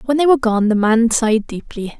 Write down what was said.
When they were gone, the man sighed deeply.